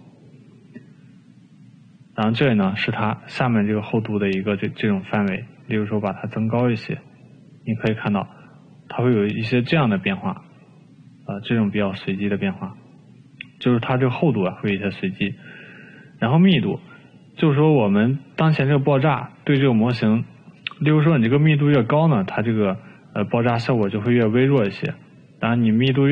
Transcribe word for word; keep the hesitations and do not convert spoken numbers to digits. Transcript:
然后这里呢是它下面这个厚度的一个这这种范围，例如说把它增高一些，你可以看到它会有一些这样的变化，呃，这种比较随机的变化，就是它这个厚度啊会有一些随机。然后密度，就是说我们当前这个爆炸对这个模型，例如说你这个密度越高呢，它这个呃爆炸效果就会越微弱一些。当然你密度